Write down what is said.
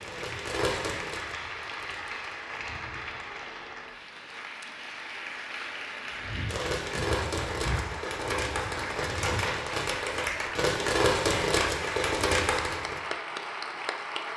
(no speech)